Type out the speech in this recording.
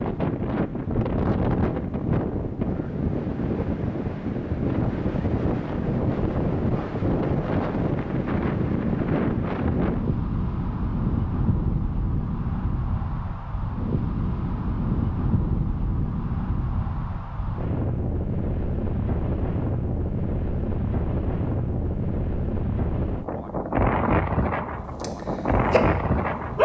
(no speech)